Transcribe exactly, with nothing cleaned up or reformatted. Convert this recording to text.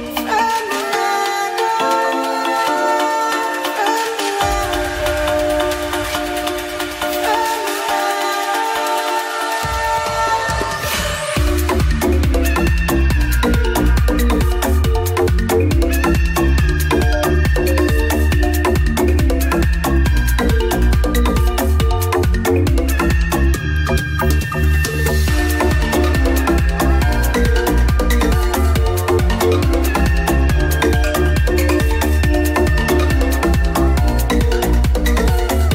(no speech)